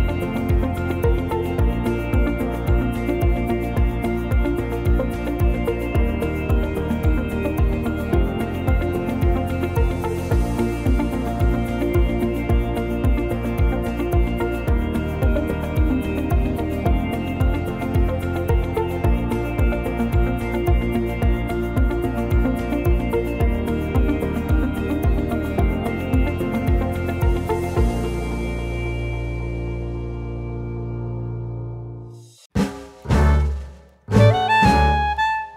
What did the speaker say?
(no speech)